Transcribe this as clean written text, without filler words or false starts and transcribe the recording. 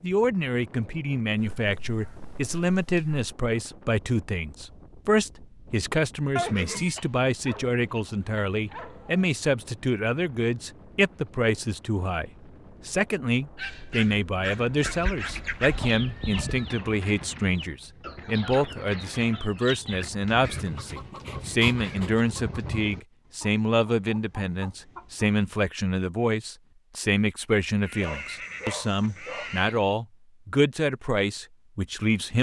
The ordinary competing manufacturer is limited in its price by two things. First, his customers may cease to buy such articles entirely and may substitute other goods if the price is too high. Secondly, they may buy of other sellers. Like him, he instinctively hates strangers, and both are the same perverseness and obstinacy, same endurance of fatigue, same love of independence, same inflection of the voice, same expression of feelings. Some, not all, goods at a price which leaves him